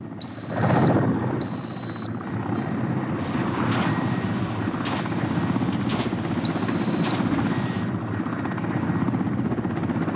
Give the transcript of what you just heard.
(no speech)